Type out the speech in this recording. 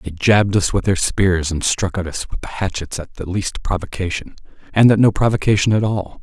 They jabbed us with their spears and struck at us with the hatchets at the least provocation, and at no provocation at all.